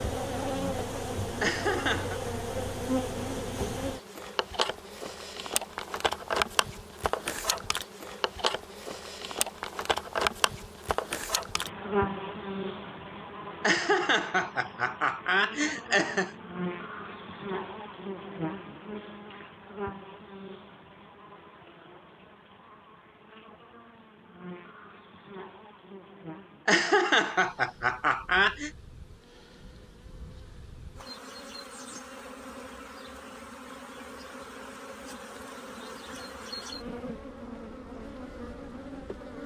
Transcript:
(no speech)